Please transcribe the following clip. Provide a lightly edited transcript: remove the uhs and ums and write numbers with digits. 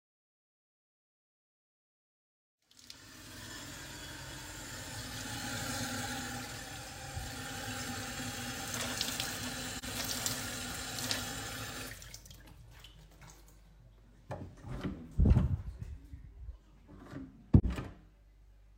(no speech)